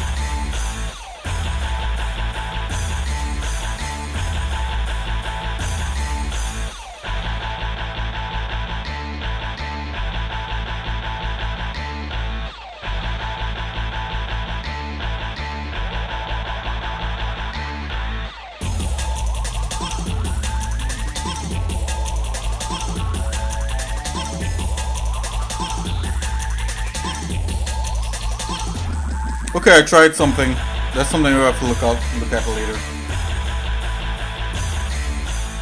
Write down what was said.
Okay, I tried something. That's something we have to look at later.